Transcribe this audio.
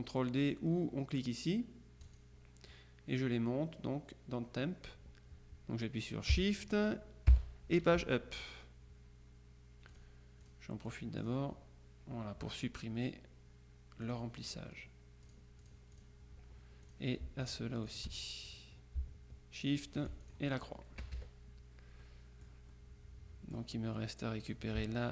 CTRL D ou on clique ici et je les monte donc dans Temp. Donc j'appuie sur Shift et page up. J'en profite d'abord voilà, pour supprimer le remplissage. Et à cela aussi. Shift et la croix. Donc il me reste à récupérer là